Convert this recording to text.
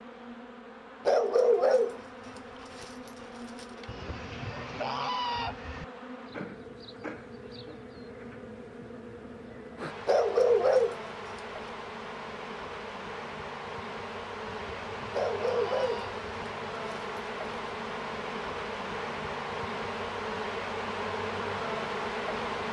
(no speech)